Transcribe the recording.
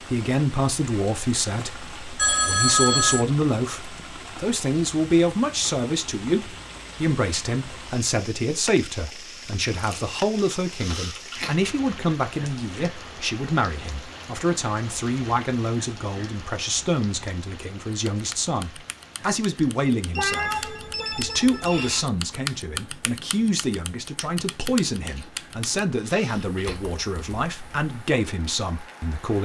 He again passed the dwarf, who said, when he saw the sword and the loaf, "Those things will be of much service to you." He embraced him and said that he had saved her and should have the whole of her kingdom, and if he would come back in a year, she would marry him. After a time, 3 wagon loads of gold and precious stones came to the king for his youngest son. As he was bewailing himself, his 2 elder sons came to him and accused the youngest of trying to poison him, and said that they had the real water of life, and gave him some. In the calling